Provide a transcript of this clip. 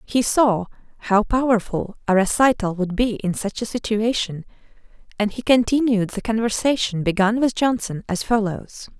He saw how powerful a recital would be in such a situation, and he continued the conversation begun with Johnson as follows.